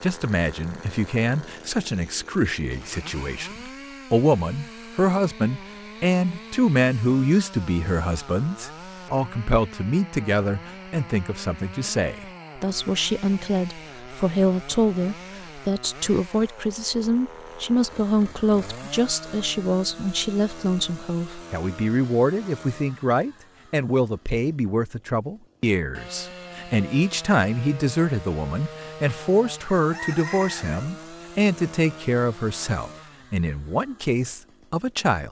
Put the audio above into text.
Just imagine, if you can, such an excruciating situation. A woman, her husband, and two men who used to be her husbands, all compelled to meet together and think of something to say. Thus was she unclad, for Hale had told her that to avoid criticism, she must go home clothed just as she was when she left Lonesome Cove. Can we be rewarded if we think right? And will the pay be worth the trouble? Years. And each time he deserted the woman and forced her to divorce him and to take care of herself, and in one case of a child.